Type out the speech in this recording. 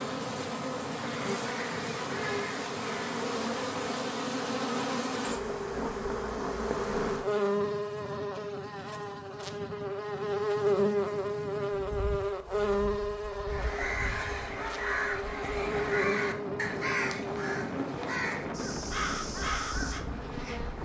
(no speech)